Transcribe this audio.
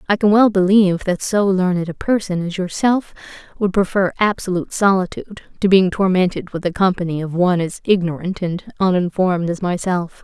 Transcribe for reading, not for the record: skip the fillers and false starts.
I can well believe that so learned a person as yourself would prefer absolute solitude to being tormented with the company of one as ignorant and uninformed as myself.